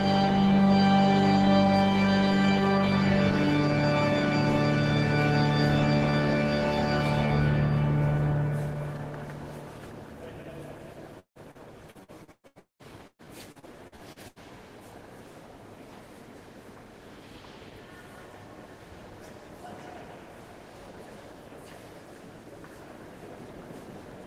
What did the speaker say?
(no speech)